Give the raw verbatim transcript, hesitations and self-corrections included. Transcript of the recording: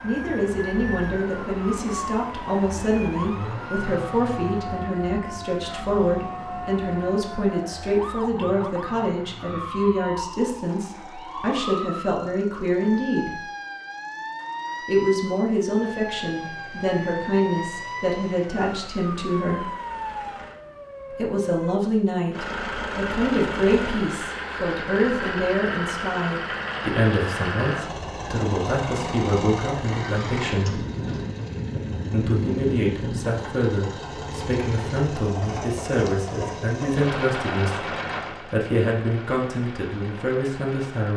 Neither is it any wonder that when Missy stopped almost suddenly, with her forefeet and her neck stretched forward, and her nose pointed straight for the door of the cottage at a few yards' distance, I should have felt very queer indeed. It was more his own affection than her kindness that had attached him to her. It was a lovely night. A kind of grey peace filled earth and air and sky. The end of sunrise, Turbotatus fever broke out in the plantation, and to humiliate himself further, spake in a firm tone of his services and disinterestedness, that he had been contented with very slender salary